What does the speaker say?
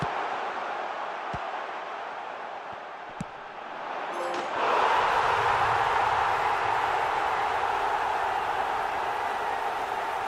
(no speech)